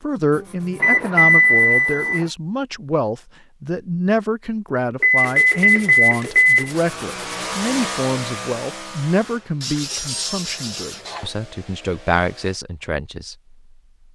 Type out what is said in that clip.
Further, in the economic world, there is much wealth that never can gratify any want directly. Many forms of wealth never can be consumption goods. Also to construct barracks and trenches.